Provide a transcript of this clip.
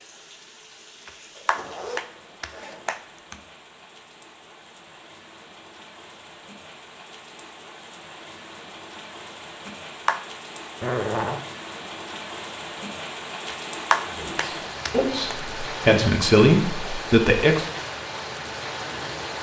Oops. Had something silly. That the X